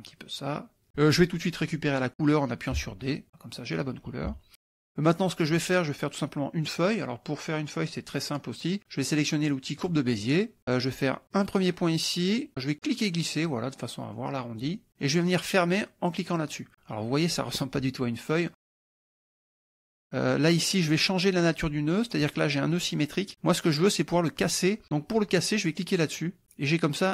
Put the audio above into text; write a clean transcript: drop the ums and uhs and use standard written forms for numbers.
petit peu ça. Je vais tout de suite récupérer la couleur en appuyant sur D, comme ça j'ai la bonne couleur. Maintenant ce que je vais faire tout simplement une feuille. Alors pour faire une feuille c'est très simple aussi. Je vais sélectionner l'outil courbe de Bézier. Je vais faire un premier point ici. Je vais cliquer et glisser, voilà, de façon à avoir l'arrondi. Et je vais venir fermer en cliquant là-dessus. Alors vous voyez, ça ressemble pas du tout à une feuille. Là ici je vais changer la nature du nœud, c'est-à-dire que là j'ai un nœud symétrique. Moi ce que je veux c'est pouvoir le casser. Donc pour le casser je vais cliquer là-dessus. Et j'ai comme ça